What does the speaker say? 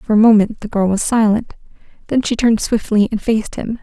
For a moment, the girl was silent. Then she turned swiftly and faced him.